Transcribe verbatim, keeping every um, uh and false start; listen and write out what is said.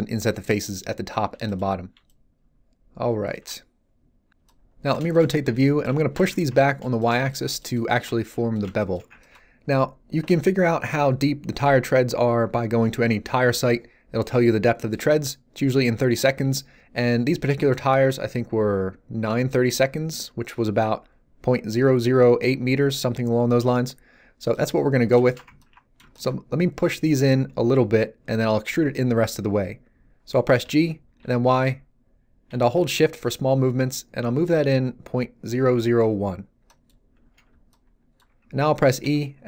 inside the faces at the top and the bottom. All right. Now let me rotate the view, and I'm going to push these back on the y-axis to actually form the bevel. Now you can figure out how deep the tire treads are by going to any tire site. It'll tell you the depth of the treads. It's usually in thirty seconds, and these particular tires I think were nine thirty seconds, which was about zero point zero zero eight meters, something along those lines. So that's what we're going to go with. So let me push these in a little bit, and then I'll extrude it in the rest of the way. So I'll press G and then Y, and I'll hold Shift for small movements, and I'll move that in zero point zero zero one. Now I'll press E